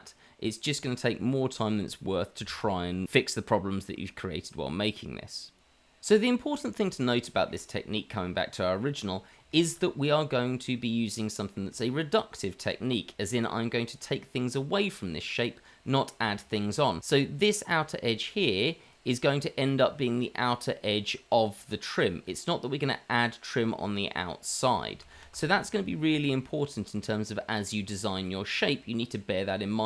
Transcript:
it's just going to take more time than it's worth to try and fix the problems that you've created while making this. So the important thing to note about this technique, coming back to our original, is that we are going to be using something that's a reductive technique, as in I'm going to take things away from this shape, not add things on. So this outer edge here is going to end up being the outer edge of the trim. It's not that we're going to add trim on the outside. So that's going to be really important in terms of as you design your shape, you need to bear that in mind.